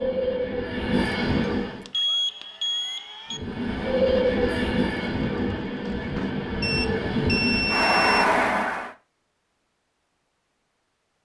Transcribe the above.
(no speech)